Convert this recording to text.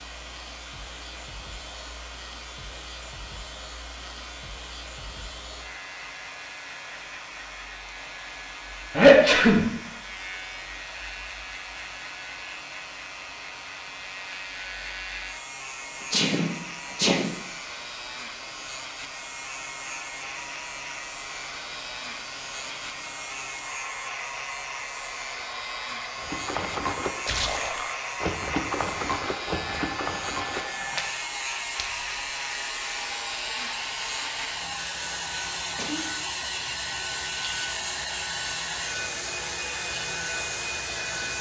(no speech)